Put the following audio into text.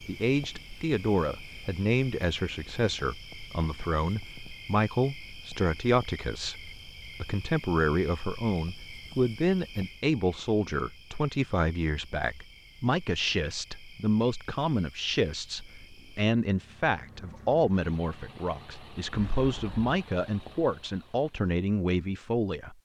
the aged Theodora had named as her successor on the throne Michael Stratioticus, a contemporary of her own who had been an able soldier 25 years back. Mica schist, the most common of schists, and in fact of all metamorphic rocks, is composed of mica and quartz in alternating wavy folia.